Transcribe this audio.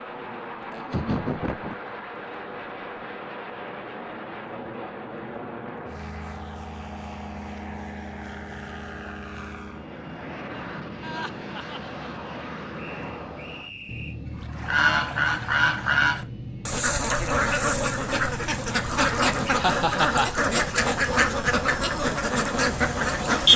Mm-hmm.